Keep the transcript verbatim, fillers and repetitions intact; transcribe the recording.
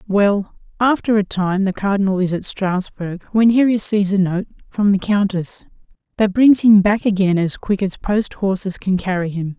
Well, after a time the cardinal is at Strasbourg when he receives a note from the countess that brings him back again as quick as post horses can carry him.